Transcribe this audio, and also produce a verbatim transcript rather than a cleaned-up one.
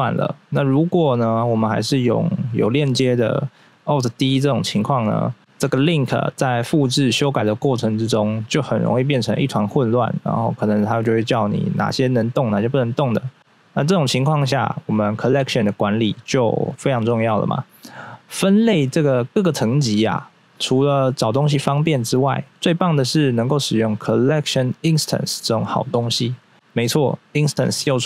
换了。那如果呢，我们还是用有链接的 Alt D 这种情况呢，这个 link 在复制修改的过程之中就很容易变成一团混乱，然后可能它就会叫你哪些能动哪些不能动的。那这种情况下，我们 collection 的管理就非常重要了嘛。分类这个各个层级啊，除了找东西方便之外，最棒的是能够使用 collection instance 这种好东西。没错 ，instance 又